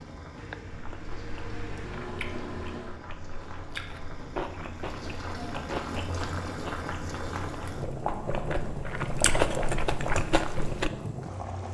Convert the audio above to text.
(no speech)